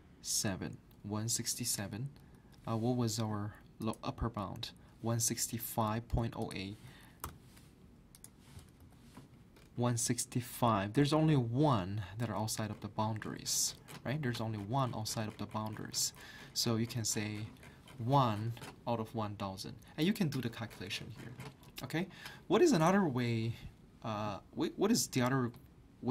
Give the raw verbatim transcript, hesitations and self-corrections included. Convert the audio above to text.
seven, one sixty-seven. Uh, what was our upper bound? one sixty-five point zero eight. one sixty-five. There's only one that are outside of the boundaries, right? There's only one outside of the boundaries. So you can say one out of one thousand. And you can do the calculation here. Okay? What is another way? Uh, what is the other